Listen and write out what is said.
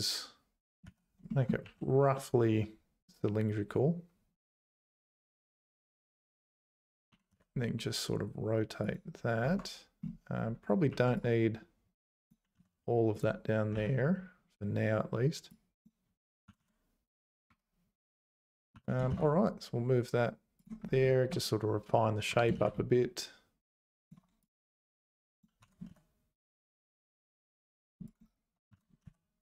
make it roughly the length you call. And then just sort of rotate that. Probably don't need all of that down there, for now at least. All right, so we'll move that there, just sort of refine the shape up a bit.